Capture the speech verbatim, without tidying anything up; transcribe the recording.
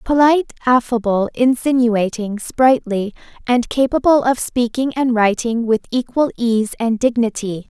Polite, affable, insinuating, sprightly, and capable of speaking and writing with equal ease and dignity.